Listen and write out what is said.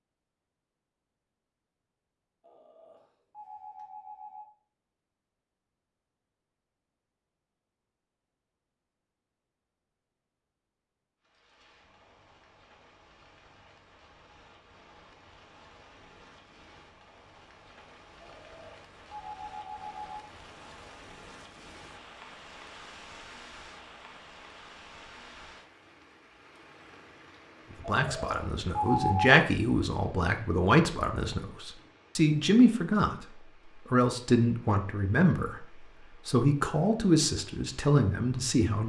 Black spot on his nose, and Jackie, who was all black with a white spot on his nose. See, Jimmy forgot, or else didn't want to remember, so he called to his sisters, telling them to see how